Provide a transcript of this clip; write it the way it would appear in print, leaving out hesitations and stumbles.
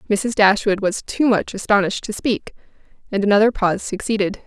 Mrs. Dashwood was too much astonished to speak, and another pause succeeded.